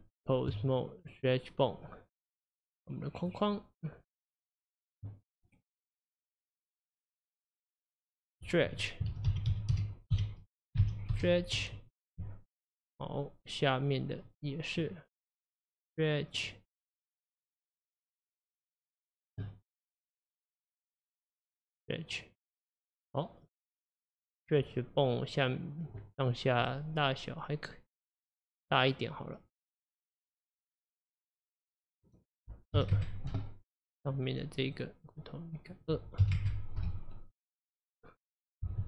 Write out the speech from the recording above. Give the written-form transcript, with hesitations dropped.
pose mode stretch bone， 我们的框框 stretch， 好，下面的也是 stretch。 好 ，stretch 泵上下大小还可以，大一点好了。2，上面的这个骨头，你看2。